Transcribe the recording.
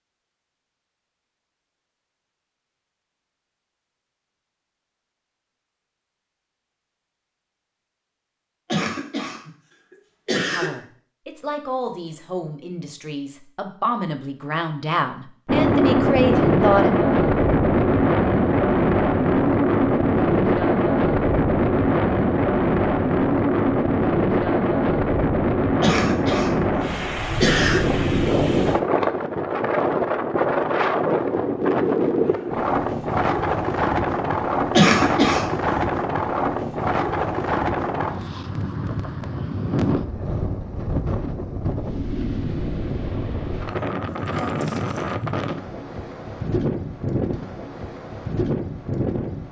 It's like all these home industries, abominably ground down. Anthony Craven thought...